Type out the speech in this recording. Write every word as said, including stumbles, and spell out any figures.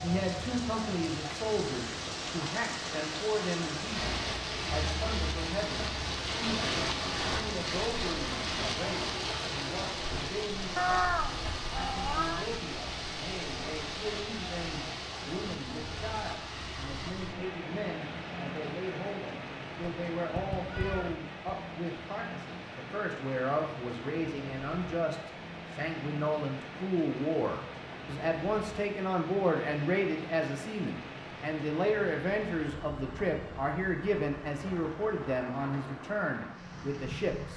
He had two companies of soldiers who hacked and tore them in pieces like thunder from heaven. Seeing a broken away, and watched the daily Ethiopia, hey, they killed and women with child, and as many hated men as they laid hold of, till they were all filled up with carcasses. The first whereof was raising an unjust, sanguinolent, cruel war, was at once taken on board and rated as a seaman, and the later adventures of the trip are here given as he reported them on his return with the ships.